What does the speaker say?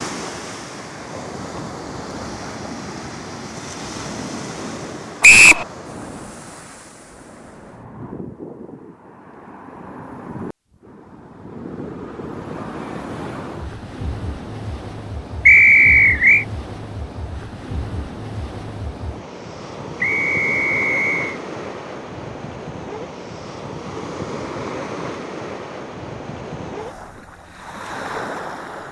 (no speech)